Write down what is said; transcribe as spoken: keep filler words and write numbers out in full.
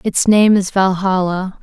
Its name is Valhalla.